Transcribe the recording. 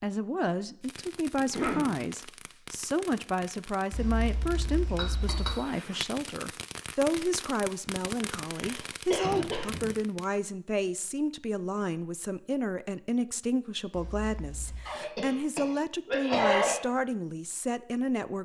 As it was, it took me by surprise. So much by surprise that my first impulse was to fly for shelter. Though his cry was melancholy, his old puckered and wizened face seemed to be aligned with some inner and inextinguishable gladness, and his electric blue eyes startlingly set in a network